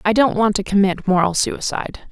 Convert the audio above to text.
I don't want to commit moral suicide.